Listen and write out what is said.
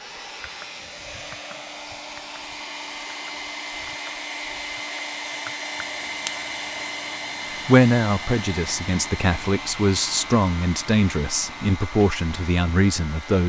Where now prejudice against the Catholics was strong and dangerous in proportion to the unreason of those